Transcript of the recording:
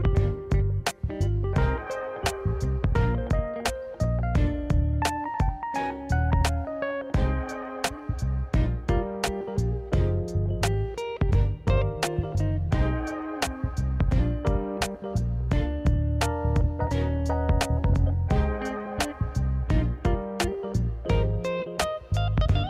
(no speech)